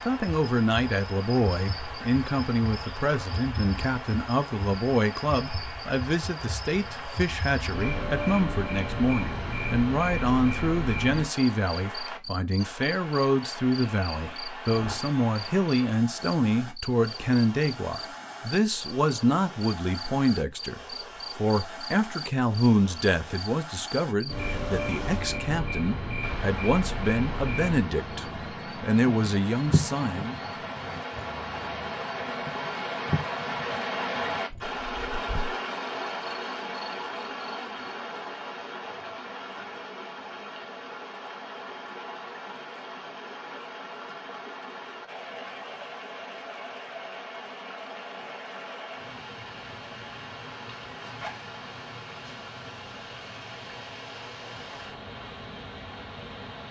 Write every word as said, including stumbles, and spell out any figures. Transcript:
Stopping overnight at La Boy, in company with the president and captain of the La Boy Club, I visit the State Fish Hatchery at Mumford next morning and ride on through the Genesee Valley, finding fair roads through the valley, though somewhat hilly and stony toward Canandaigua. This was not Woodley Poindexter, for after Calhoun's death it was discovered that the ex-captain had once been a Benedict, and there was a young scion